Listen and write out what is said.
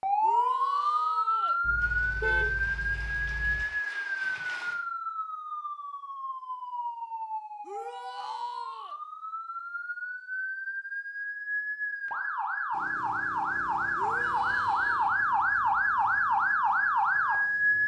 (no speech)